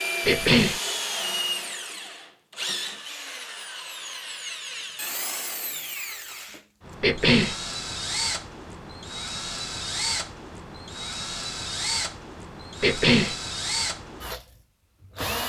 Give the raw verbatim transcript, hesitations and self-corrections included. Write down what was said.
(no speech)